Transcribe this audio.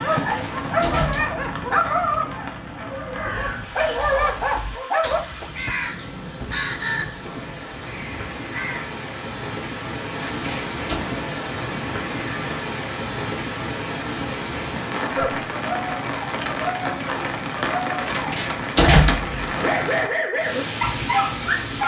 (no speech)